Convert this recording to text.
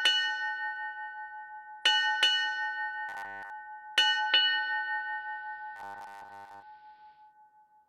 (no speech)